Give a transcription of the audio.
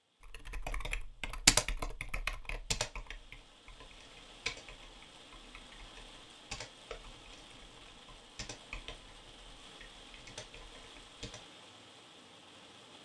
(no speech)